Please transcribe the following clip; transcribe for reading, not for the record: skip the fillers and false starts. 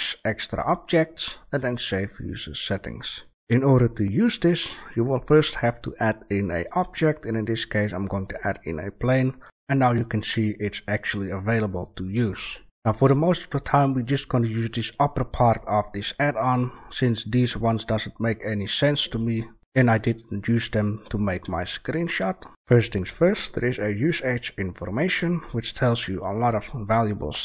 X extra objects and then save user settings. In order to use this, you will first have to add in an object, and in this case I'm going to add in a plane, and now you can see it's actually available to use. Now for the most of the time we're just going to use this upper part of this add-on, since these ones doesn't make any sense to me and I didn't use them to make my screenshot. First things first, there is a usage information which tells you a lot of valuable